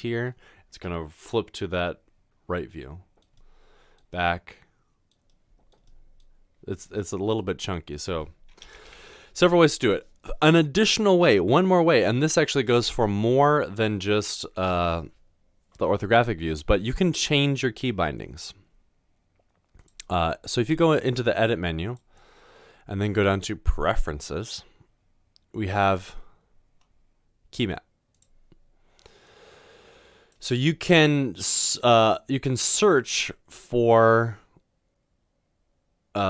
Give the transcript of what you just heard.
here, it's going to flip to that right view. Back. It's a little bit chunky, so several ways to do it. An additional way, one more way, and this actually goes for more than just the orthographic views, but you can change your key bindings. So if you go into the edit menu and then go down to preferences, we have key map. So you can search for